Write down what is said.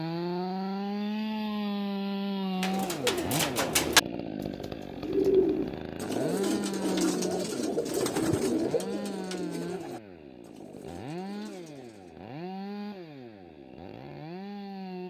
(no speech)